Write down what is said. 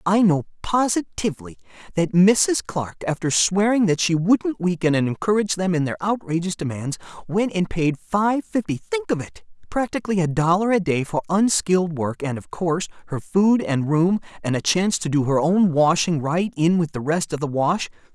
I know positively that Mrs. Clark, after swearing that she wouldn't weaken and encourage them in their outrageous demands, went and paid $5.50. Think of it! Practically $1 a day for unskilled work and, of course, her food and room and a chance to do her own washing right in with the rest of the wash.